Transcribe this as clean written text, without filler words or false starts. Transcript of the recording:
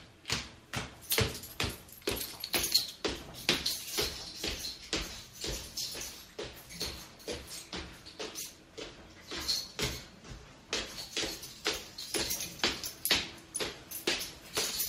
(no speech)